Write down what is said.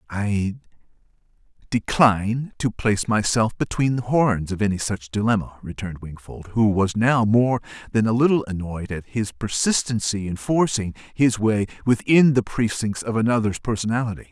I decline to place myself between the horns of any such dilemma, returned Wingfold, who was now more than a little annoyed at his persistency in forcing his way within the precincts of another's personality.